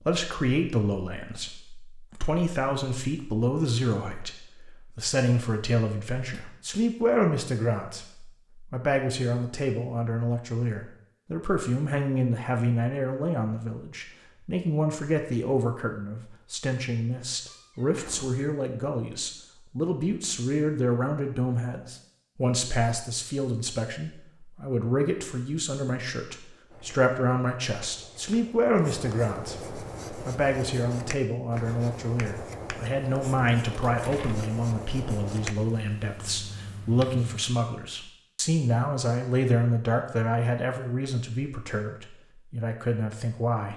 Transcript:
Let's create the lowlands, 20,000 feet below the zero height, the setting for a tale of adventure. Sleep well, Mr. Grant. My bag was here on the table under an electrolier. Their perfume, hanging in the heavy night air, lay on the village, making one forget the overcurtain of stenching mist. Rifts were here like gullies. Little buttes reared their rounded dome heads. Once past this field inspection, I would rig it for use under my shirt, strapped around my chest. Sleep well, Mr. Grant. My bag was here on the table under an electrolier. I had no mind to pry openly among the people of these lowland depths, looking for smugglers. It seemed now, as I lay there in the dark, that I had every reason to be perturbed, yet I could not think why.